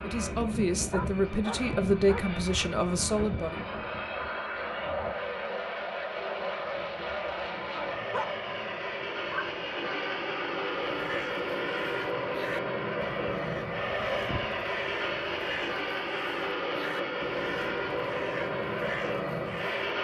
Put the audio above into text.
It is obvious that the rapidity of the decomposition of a solid body